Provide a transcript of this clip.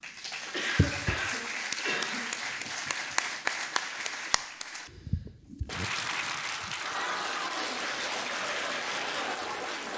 (no speech)